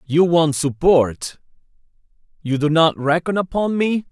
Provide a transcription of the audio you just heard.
You want support. You do not reckon upon me?